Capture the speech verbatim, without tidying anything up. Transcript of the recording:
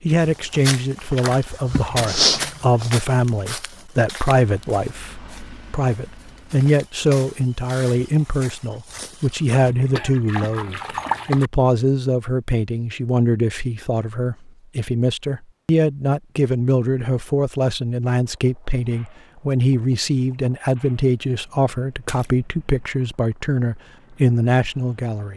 He had exchanged it for the life of the hearth, of the family, that private life, private, and yet so entirely impersonal, which he had hitherto loathed. In the pauses of her painting, she wondered if he thought of her, if he missed her. He had not given Mildred her fourth lesson in landscape painting when he received an advantageous offer to copy two pictures by Turner in the National Gallery.